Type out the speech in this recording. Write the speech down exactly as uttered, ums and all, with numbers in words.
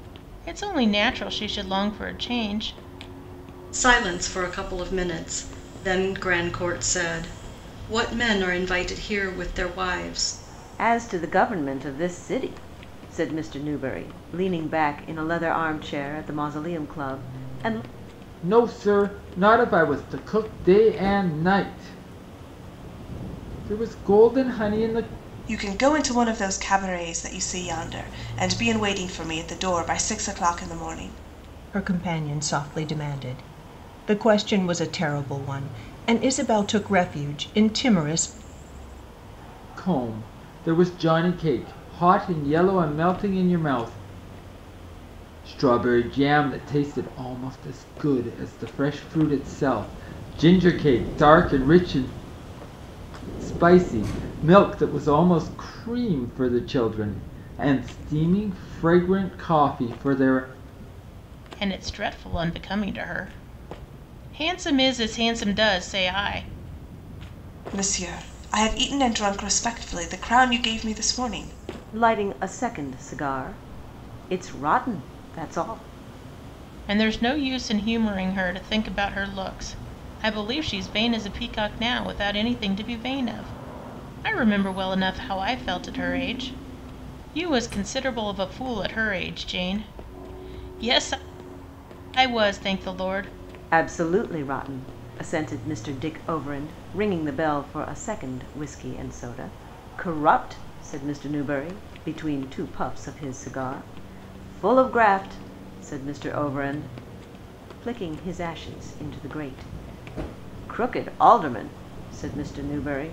It's only natural she should long for a change. Silence for a couple of minutes. Then Grandcourt said, "What men are invited here with their wives?" "As to the government of this city," said Mister Newberry, leaning back in a leather armchair at the Mausoleum Club, and "No, sir, not if I was to cook day and night. There was golden honey in the..." "You can go into one of those cabarets that you see yonder, and be in waiting for me at the door by six o'clock in the morning," her companion softly demanded. The question was a terrible one, and Isabel took refuge in timorous "Comb, there was Johnny cake, hot and yellow and melting in your mouth. Strawberry jam that tasted almost as good as the fresh fruit itself. Ginger cake, dark and rich and spicy. Milk that was almost cream for the children. And steaming, fragrant coffee for their..." And it's dreadful unbecoming to her. Handsome is as handsome does, say I. "Monsieur, I have eaten and drunk respectfully the crown you gave me this morning," lighting a second cigar. "It's rotten, that's all." And there's no use in humoring her to think about her looks. I believe she's vain as a peacock now, without anything to be vain of. I remember well enough how I felt at her age. You was considerable of a fool at her age, Jane. Yes, I was, thank the Lord. "Absolutely rotten," assented Mister Dick Overend, ringing the bell for a second whiskey and soda. "Corrupt," said Mister Newberry, between two puffs of his cigar. "Full of graft," said Mister Overend, flicking his ashes into the grate. "Crooked alderman," said Mister Newberry,